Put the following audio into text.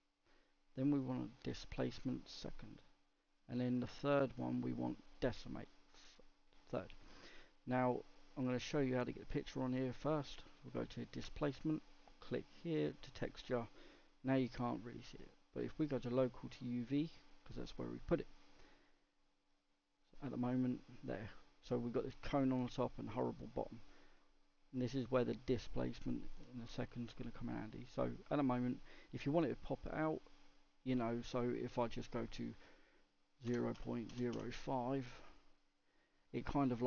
Then we want a displacement second. And then the third one we want decimate third. Now I'm going to show you how to get the picture on here first. We'll go to displacement, click here to texture. Now you can't really see it. But if we go to local to UV, because that's where we put it. So at the moment there. So we've got this cone on the top and horrible bottom. And this is where the displacement in a second is going to come handy. So at the moment, if you want it to pop it out, you know, so if I just go to 0.05, it kind of